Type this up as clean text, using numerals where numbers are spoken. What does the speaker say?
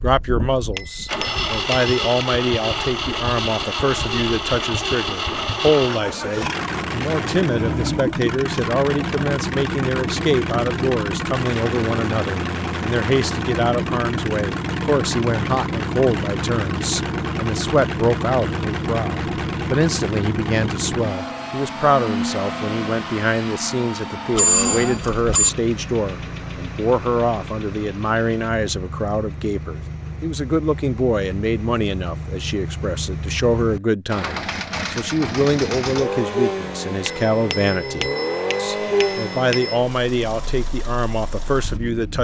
Drop your muzzles, or by the Almighty, I'll take the arm off the first of you that touches trigger. Hold, I say. The more timid of the spectators had already commenced making their escape out of doors, tumbling over one another, in their haste to get out of harm's way. Of course, he went hot and cold by turns, and the sweat broke out on his brow. But instantly he began to swell. He was proud of himself when he went behind the scenes at the theater, waited for her at the stage door, and bore her off under the admiring eyes of a crowd of gapers. He was a good-looking boy and made money enough, as she expressed it, to show her a good time. So she was willing to overlook his weakness and his callow vanity. Or by the Almighty, I'll take the arm off the first of you that touches